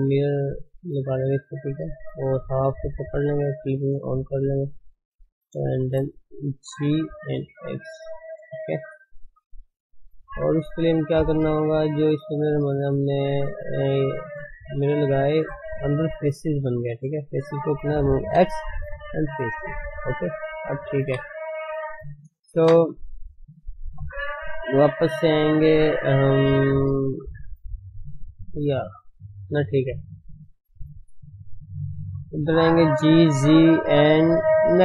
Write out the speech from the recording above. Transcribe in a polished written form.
लगा लेंगे इसको, ठीक है, और हाफ को पकड़ लेंगे, कीबोर्ड में ऑन कर लेंगे and then G and X, ठीक है। और उसके लिए हम क्या करना होगा, जो इसके अंदर हमने मेरे लगाए अंदर फेसेस बन गया, ठीक है, फेसेस को अपना X एंड फेसेस, ओके। अब ठीक है, तो वापस से आएंगे या ना, ठीक है, इधर आएंगे G, Z एंड